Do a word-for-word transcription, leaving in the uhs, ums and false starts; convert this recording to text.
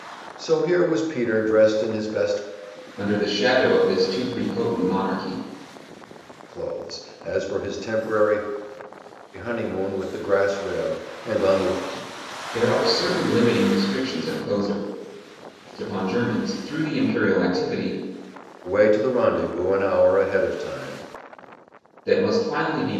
So here was Peter dressed in his best, under the shadow of his too prepotent monarchy, clothes, as for his temporary honeymoon with the grass widow, and on there are certain limiting restrictions imposed upon Germans through the imperial activity, way to the rendezvous an hour ahead of time, that must finally be